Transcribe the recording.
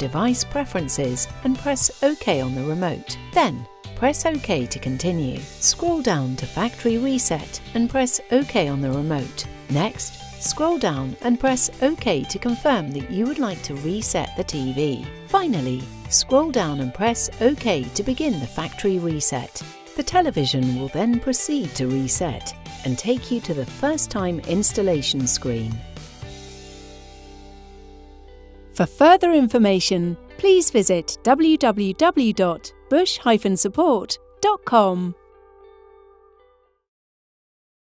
Device Preferences and press OK on the remote. Then, press OK to continue. Scroll down to Factory Reset and press OK on the remote. Next, scroll down and press OK to confirm that you would like to reset the TV. Finally, scroll down and press OK to begin the factory reset. The television will then proceed to reset and take you to the first time installation screen. For further information, please visit www.bush-support.com.